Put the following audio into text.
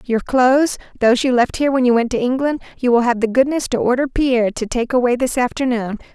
Your clothes, those you left here when you went to England, you will have the goodness to order Pierre to take away this afternoon.